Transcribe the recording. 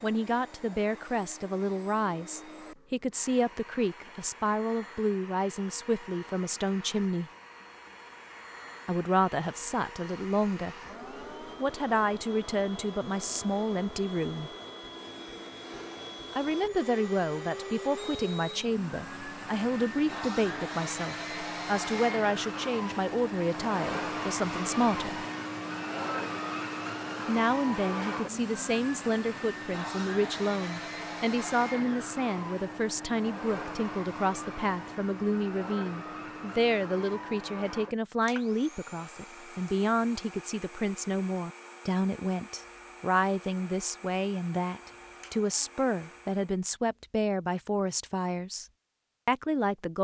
When he got to the bare crest of a little rise, he could see up the creek a spiral of blue rising swiftly from a stone chimney. I would rather have sat a little longer. What had I to return to but my small empty room? I remember very well that before quitting my chamber, I held a brief debate with myself as to whether I should change my ordinary attire for something smarter. Now and then he could see the same slender footprints in the rich loam, and he saw them in the sand where the first tiny brook tinkled across the path from a gloomy ravine. There the little creature had taken a flying leap across it, and beyond he could see the prints no more. Down it went, writhing this way and that, to a spur that had been swept bare by forest fires. Exactly like the